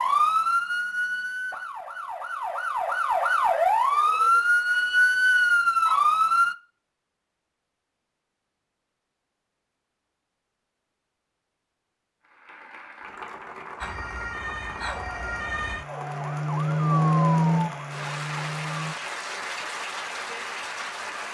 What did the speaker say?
(no speech)